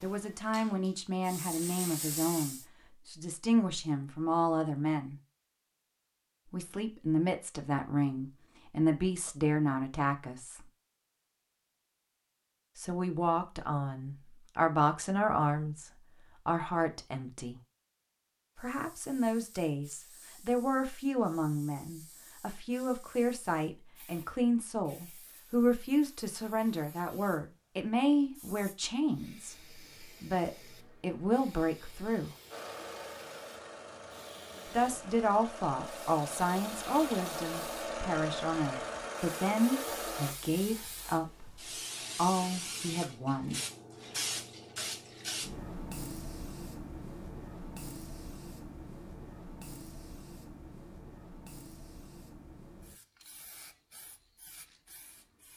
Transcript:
There was a time when each man had a name of his own to distinguish him from all other men. We sleep in the midst of that ring, and the beasts dare not attack us. So we walked on, our box in our arms, our heart empty. Perhaps in those days there were a few among men, a few of clear sight and clean soul, who refused to surrender that word. It may wear chains, but it will break through. Thus did all thought, all science, all wisdom perish on earth. But then he gave up all he had won.